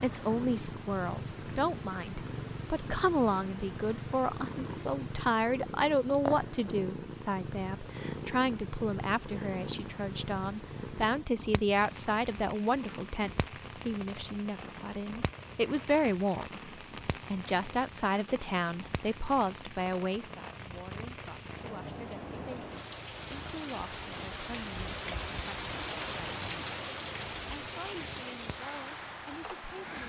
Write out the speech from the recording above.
It's only squirrels. Don't mind. But come along and be good, for I'm so tired I don't know what to do," sighed Bab, trying to pull him after her as she trudged on, bound to see the outside of that wonderful tent, even if she never got in. It was very warm, and just outside of the town they paused by a wayside watering trough to wash their dusty faces, and cool off from their permeations of breakfast that night. "I'm sorry, Mr. Raymond Burrows, and you could pay for me